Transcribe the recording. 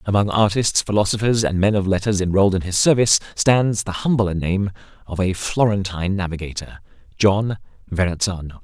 Among artists, philosophers, and men of letters enrolled in his service stands the humbler name of a Florentine navigator, John Verrazzano.